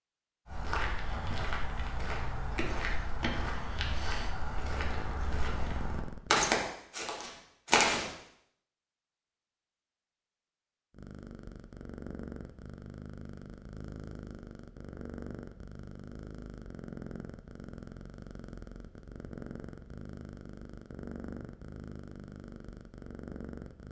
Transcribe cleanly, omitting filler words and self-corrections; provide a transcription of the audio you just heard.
(no speech)